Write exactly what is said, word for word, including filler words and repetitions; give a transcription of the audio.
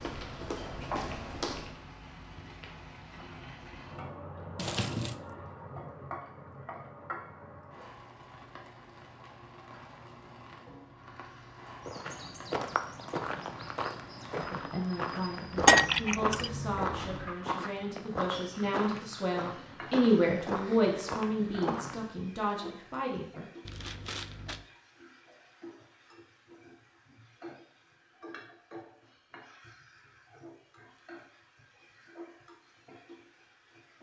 And then apply a convulsive sob shook her. She ran into the bushes, now into the swale, anywhere to avoid the swarming bees, ducking, dodging, fighting for